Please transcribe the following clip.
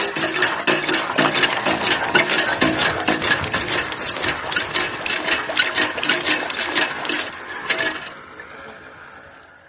(no speech)